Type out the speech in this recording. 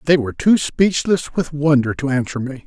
They were too speechless with wonder to answer me.